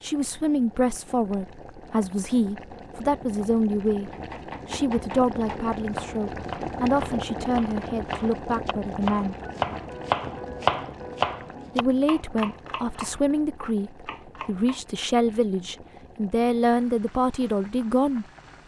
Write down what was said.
She was swimming breast forward, as was he, for that was his only way, she with a dog-like paddling stroke, and often she turned her head to look backward at the man. They were late when, after swimming the creek, they reached the Shell village, and there learned that the party had already gone.